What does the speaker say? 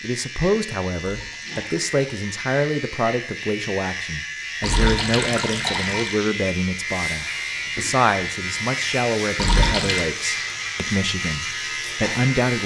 It is supposed, however, that this lake is entirely the product of glacial action, as there is no evidence of an old riverbed in its bottom. Besides, it is much shallower than the other lakes, like Michigan, but undoubtedly